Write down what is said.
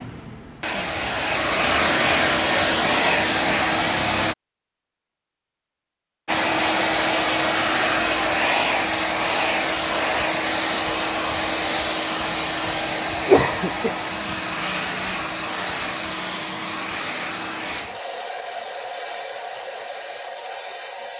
(no speech)